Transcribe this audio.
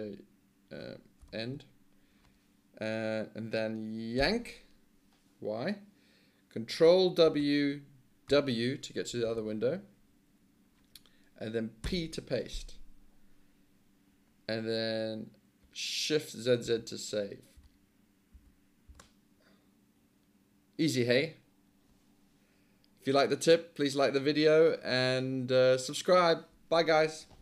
end, and then yank Y, Control W, W to get to the other window, and then P to paste, and then Shift ZZ to save. Easy, hey? If you like the tip, please like the video and subscribe. Bye, guys.